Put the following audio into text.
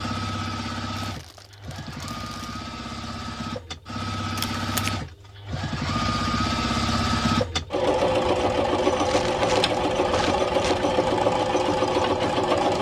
(no speech)